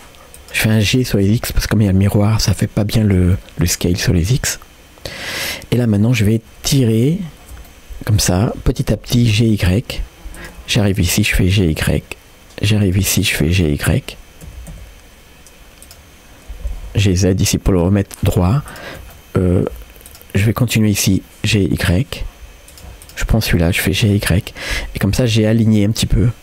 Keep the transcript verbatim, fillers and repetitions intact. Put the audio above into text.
Je fais un G sur les X parce que comme il y a le miroir, ça fait pas bien le, le scale sur les X. Et là maintenant je vais tirer comme ça, petit à petit G Y. J'arrive ici, je fais G Y. J'arrive ici, je fais G Y. G Z ici pour le remettre droit. Euh, je vais continuer ici, G Y. Je prends celui-là, je fais G Y. Et comme ça, j'ai aligné un petit peu